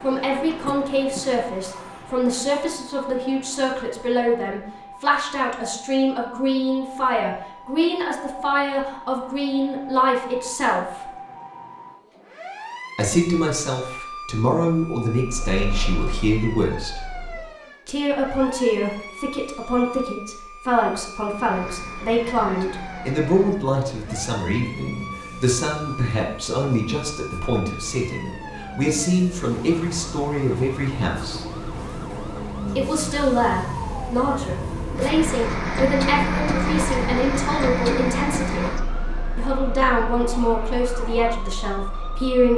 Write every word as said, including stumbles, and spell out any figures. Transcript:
From every concave surface, from the surfaces of the huge circlets below them, flashed out a stream of green fire, green as the fire of green life itself. I said to myself, tomorrow or the next day she will hear the worst. Tier upon tier, thicket upon thicket, phalanx upon phalanx, they climbed. In the broad light of the summer evening, the sun perhaps only just at the point of setting, we are seen from every story of every house. It was still there, larger, blazing with an ever-increasing and intolerable intensity. He huddled down once more close to the edge of the shelf, peering